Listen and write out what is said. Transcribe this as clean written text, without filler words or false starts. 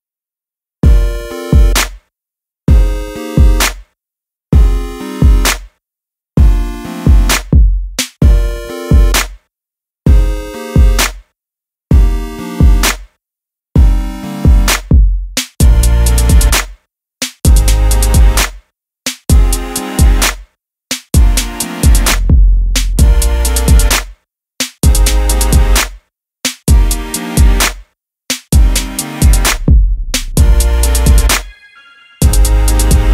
(no speech)